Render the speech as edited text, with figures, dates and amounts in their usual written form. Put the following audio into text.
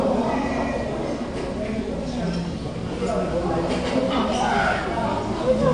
(no speech)